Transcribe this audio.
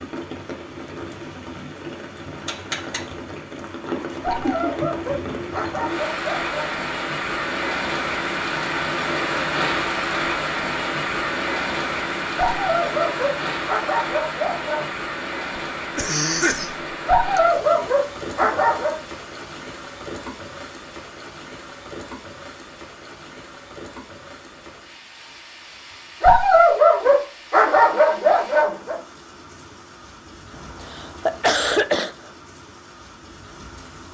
(no speech)